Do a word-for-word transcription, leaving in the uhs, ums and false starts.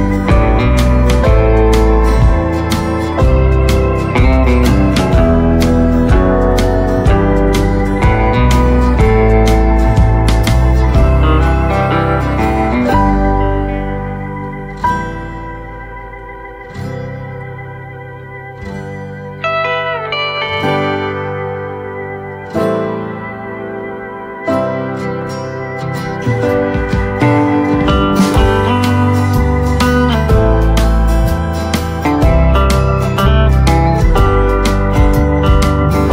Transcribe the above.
(no speech)